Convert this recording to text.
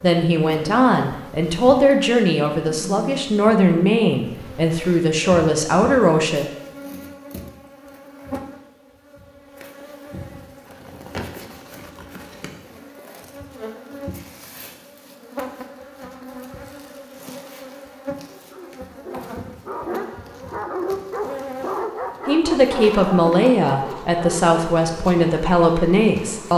Then he went on and told their journey over the sluggish northern main and through the shoreless outer ocean. Came to the Cape of Malaya at the southwest point of the Peloponnese.